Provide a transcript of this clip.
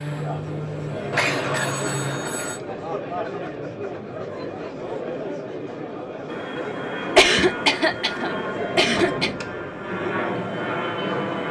(no speech)